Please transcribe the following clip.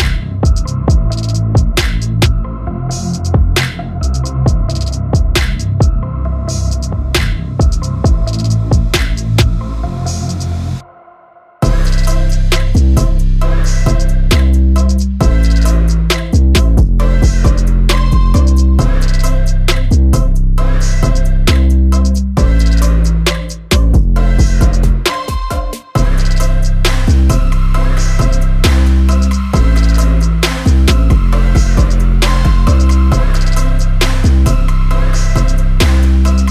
(no speech)